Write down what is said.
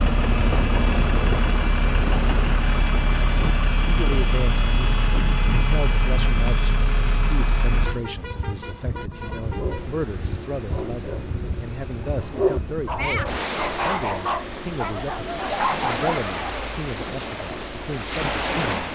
Legally advanced compelled Russian magistrates conceived demonstrations of his affected humility, murdered his brother Olega, and having thus become very powerful, Andaleh, king of Uzbekistan, and Vladimir, king of the Ostrogoths, became subject to him.